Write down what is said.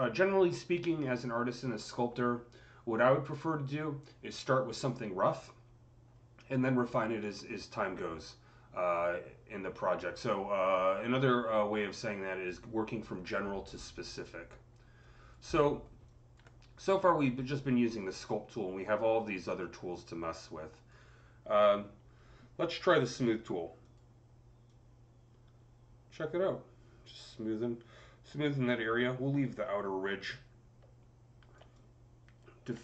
Generally speaking, as an artist and a sculptor, what I would prefer to do is start with something rough and then refine it as time goes in the project. So another way of saying that is working from general to specific. So far we've just been using the sculpt tool, and we have all of these other tools to mess with. Let's try the smooth tool. Check it out. Just smoothing that area. We'll leave the outer ridge